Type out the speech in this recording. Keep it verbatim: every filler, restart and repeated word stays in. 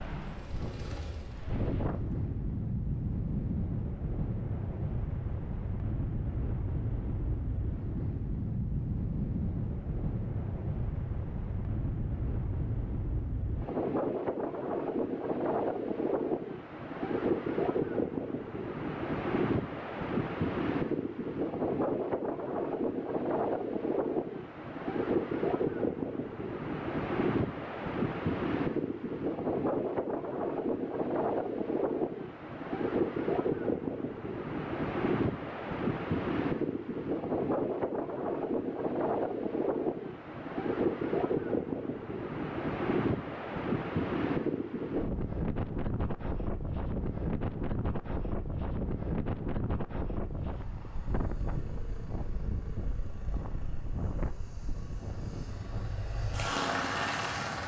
(no speech)